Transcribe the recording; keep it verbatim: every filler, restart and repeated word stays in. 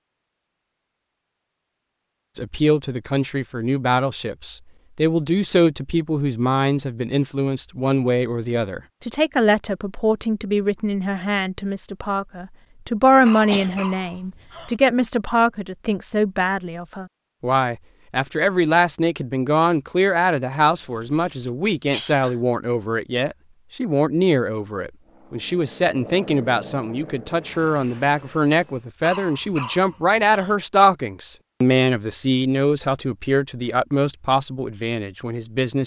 appeal to the country for new battleships, they will do so to people whose minds have been influenced one way or the other. To take a letter purporting to be written in her hand to Mister Parker, to borrow money in her name, to get Mister Parker to think so badly of her. Why, after every last snake had been gone clear out of the house for as much as a week, Aunt Sally warn't over it yet. She warn't near over it. When she was settin' thinking about something, you could touch her on the back of her neck with a feather and she would jump right out of her stockings. The man of the sea knows how to appear to the utmost possible advantage when his business